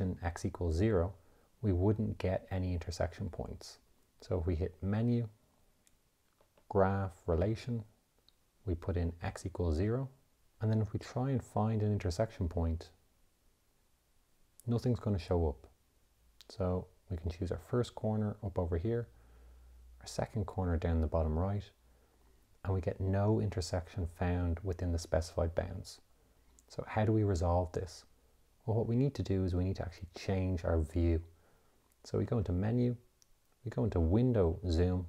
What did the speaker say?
x equals 0, we wouldn't get any intersection points. So if we hit menu, graph, relation, we put in x equals 0, and then if we try and find an intersection point, nothing's going to show up. So we can choose our first corner up over here, our second corner down the bottom right, and we get no intersection found within the specified bounds. So how do we resolve this? Well, what we need to do is we need to actually change our view. So we go into menu, we go into window zoom,